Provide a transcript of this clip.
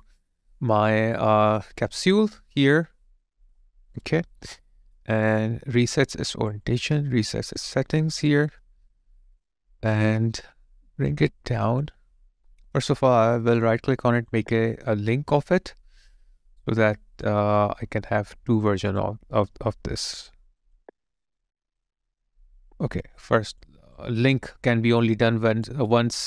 my capsule here. Okay, and resets its orientation, resets its settings here, and bring it down. First of all, I will right click on it, make a link of it so that I can have two versions of this. Okay, first link can be only done once